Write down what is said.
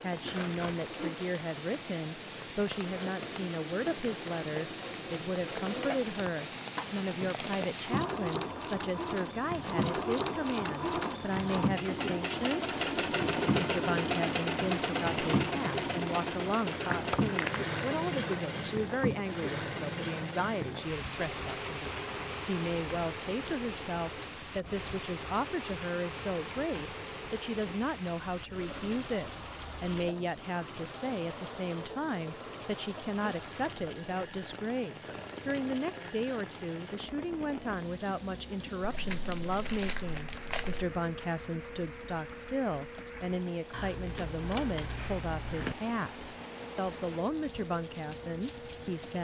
Had she known that Tregear had written, though she had not seen a word of his letter, it would have comforted her. None of your private chaplains, such as Sir Guy had at his command. But I may have your sanction?" Mr. Boncassen again took off his hat and walked along thoughtfully. When all this was over she was very angry with herself for the anxiety she had expressed about Tregear. She may well say to herself that this which is offered to her is so great that she does not know how to refuse it, and may yet have to say at the same time that she cannot accept it without disgrace. During the next day or two the shooting went on without much interruption from love making. Mr. Boncassen stood stock still, and in the excitement of the moment pulled off his hat. "Yourselves alone, Mr. Boncassen," he said.